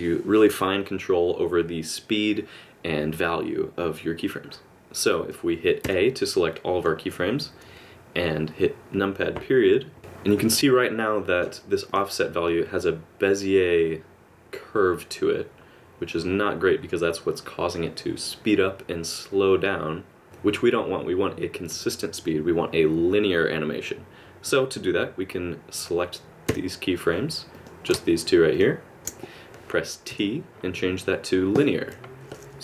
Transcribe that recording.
You really fine control over the speed and value of your keyframes. So if we hit A to select all of our keyframes and hit numpad period, and you can see right now that this offset value has a Bezier curve to it, which is not great because that's what's causing it to speed up and slow down, which we don't want. We want a consistent speed. We want a linear animation. So to do that, we can select these keyframes, just these two right here, press T and change that to linear.